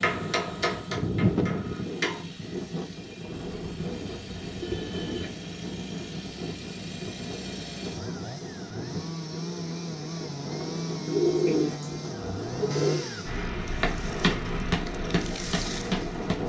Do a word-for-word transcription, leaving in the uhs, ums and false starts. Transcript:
(no speech)